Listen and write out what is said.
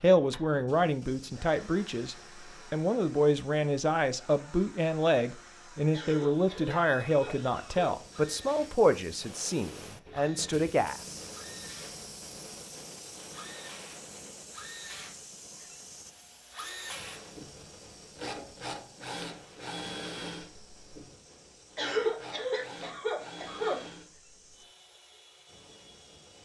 Hale was wearing riding boots and tight breeches, and one of the boys ran his eyes up boot and leg, and if they were lifted higher, Hale could not tell. But small Porges had seen and stood aghast.